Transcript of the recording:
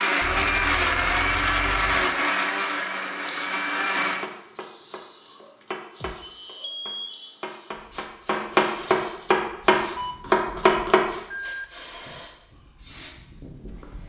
(no speech)